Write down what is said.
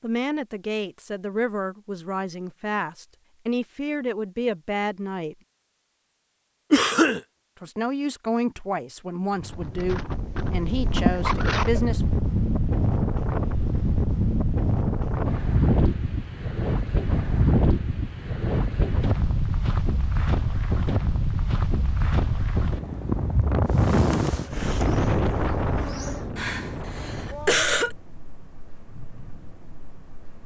The man at the gate said the river was rising fast, and he feared it would be a bad night. "'Twas no use going twice when once would do, and he chose to get business."